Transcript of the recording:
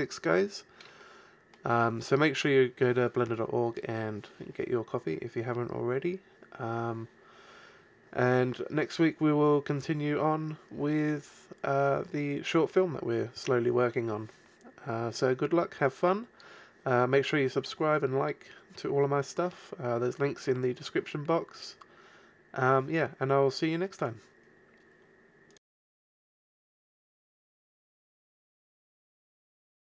guys. So make sure you go to blender.org and get your copy if you haven't already. And next week we will continue on with the short film that we're slowly working on. So good luck, have fun. Make sure you subscribe and like to all of my stuff. There's links in the description box. Yeah, and I'll see you next time.